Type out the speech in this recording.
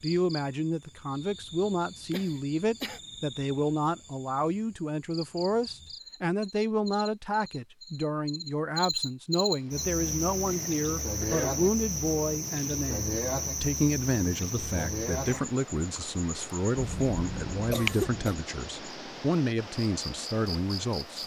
Do you imagine that the convicts will not see you leave it, that they will not allow you to enter the forest, and that they will not attack it during your absence, knowing that there is no one here but a wounded boy and a man? Taking advantage of the fact that different liquids assume a spheroidal form at widely different temperatures, one may obtain some startling results.